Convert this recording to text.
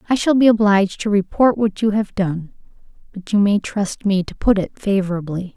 I shall be obliged to report what you have done, but you may trust me to put it favorably.